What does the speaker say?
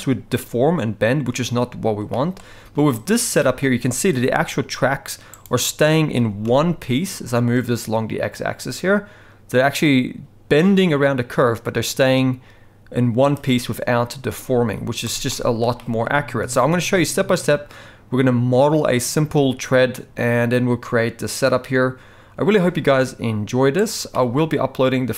would deform and bend, which is not what we want. But with this setup here, you can see that the actual tracks are staying in one piece as I move this along the x-axis here. They're actually bending around the curve, but they're staying in one piece without deforming, which is just a lot more accurate. So I'm going to show you step by step. We're going to model a simple tread and then we'll create the setup here. I really hope you guys enjoy this. I will be uploading the